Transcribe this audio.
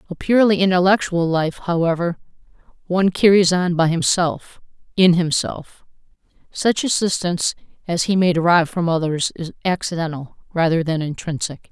A purely intellectual life, however, one carries on by himself, in himself. Such assistance as he may derive from others is accidental rather than intrinsic.